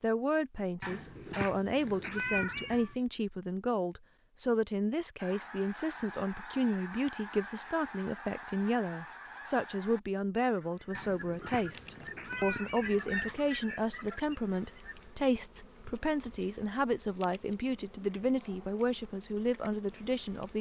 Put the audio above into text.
their word painters are unable to descend to anything cheaper than gold, so that in this case the insistence on pecuniary beauty gives a startling effect in yellow, such as would be unbearable to a soberer taste. There is an obvious implication as to the temperament, tastes, propensities and habits of life imputed to the divinity by worshippers who live under the tradition of these